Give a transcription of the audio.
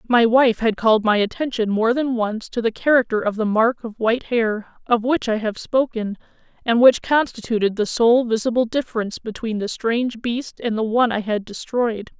My wife had called my attention more than once to the character of the mark of white hair, of which I have spoken, and which constituted the sole visible difference between the strange beast and the one I had destroyed.